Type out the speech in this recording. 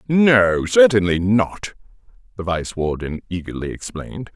"No, certainly not," the Vice Warden eagerly explained.